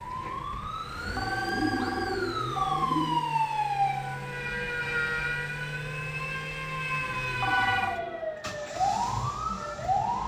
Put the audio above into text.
(no speech)